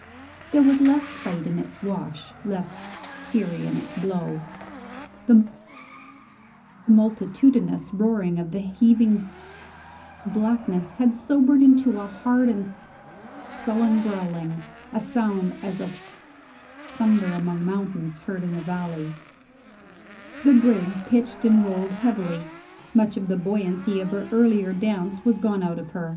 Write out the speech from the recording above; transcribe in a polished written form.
There was less spite in its wash, less fury in its blow. The multitudinous roaring of the heaving blackness had sobered into a hard and sullen growling, a sound as of thunder among mountains heard in the valley. The brig pitched and rolled heavily. Much of the buoyancy of her earlier dance was gone out of her.